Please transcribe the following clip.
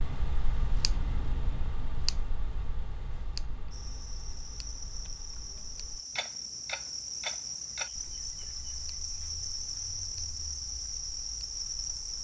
(no speech)